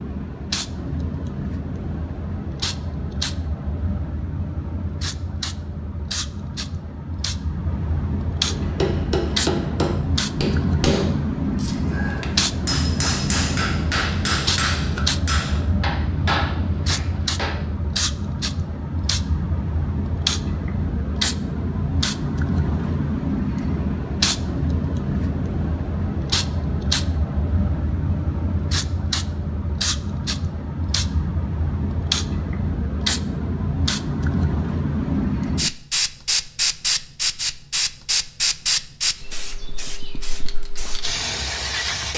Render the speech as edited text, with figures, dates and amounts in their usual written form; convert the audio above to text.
(no speech)